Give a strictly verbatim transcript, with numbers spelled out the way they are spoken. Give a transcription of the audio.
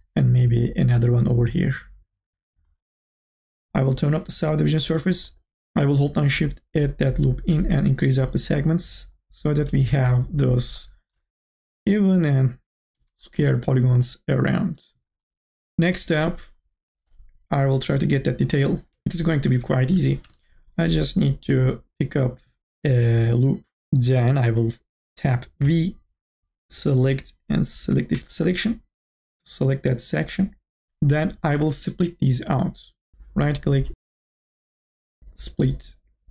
and maybe another one over here. I will turn up the subdivision surface. I will hold down shift, add that loop in and increase up the segments so that we have those even and square polygons around. Next step, I will try to get that detail. It is going to be quite easy. I just need to pick up a loop. Then I will tap V, select and selective selection. Select that section. Then I will split these out. Right click, split.